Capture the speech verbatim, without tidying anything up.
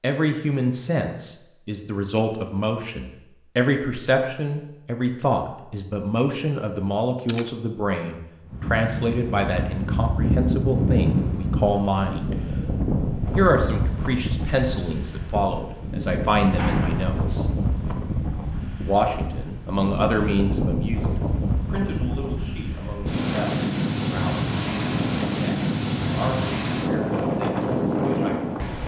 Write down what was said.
Every human sense is the result of motion. Every perception, every thought is but motion of the molecules of the brain translated by that incomprehensible thing we call mind. Here are some capricious pencilings that followed, as I find them in my notes. Washington, among other means of amusement, printed a little sheet among the cells, Ralph, Jesus, and R C, where it was a little toy typewriter.